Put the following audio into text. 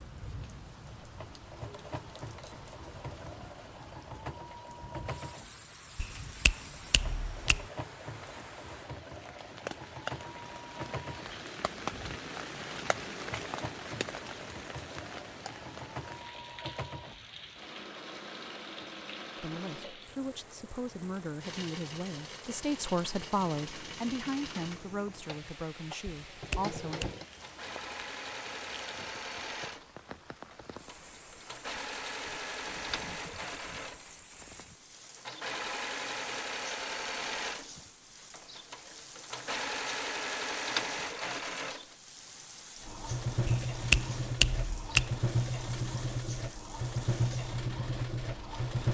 The list through which the supposed murderer had made his way. The States horse had followed, and behind him the roadster with the broken shoe, also in